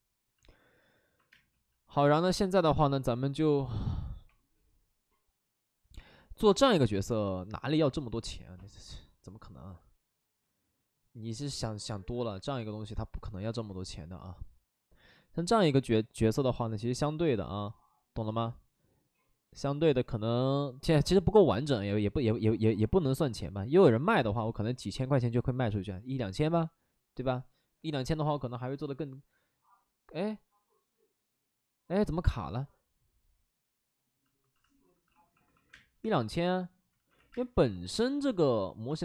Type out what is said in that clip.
好，然后呢，现在的话呢，咱们就做这样一个角色，哪里要这么多钱啊？怎么可能？你是想多了，这样一个东西它不可能要这么多钱的啊。像这样一个角色的话呢，其实相对的啊，懂了吗？相对的可能现在其实不够完整，也不能算钱吧。也有人卖的话，我可能几千块钱就会卖出去，1、2千吧，对吧？1、2千的话，我可能还会做得更，哎，怎么卡了？1、2千，因为本身这个模型